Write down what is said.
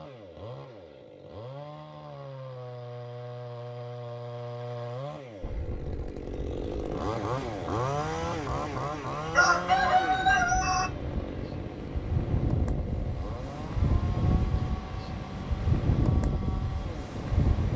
(no speech)